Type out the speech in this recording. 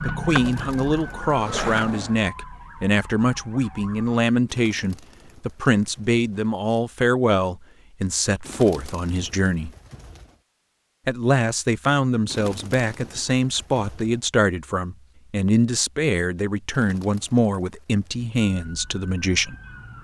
The queen hung a little cross round his neck, and after much weeping and lamentation, the prince bade them all farewell and set forth on his journey. At last they found themselves back at the same spot they had started from, and in despair they returned once more with empty hands to the magician.